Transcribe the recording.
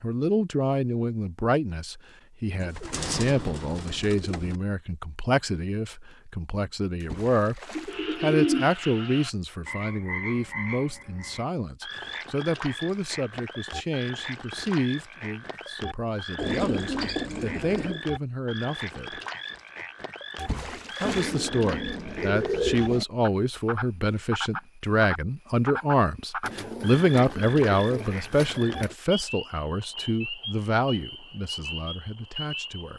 Her little dry New England brightness, he had sampled all the shades of the American complexity, if complexity it were, had its actual reasons for finding relief most in silence, so that before the subject was changed, he perceived, with surprise at the others, that they had given her enough of it. That was the story, that she was always, for her beneficent dragon, under arms, living up every hour, but especially at festal hours, to the value Mrs. Louder had attached to her.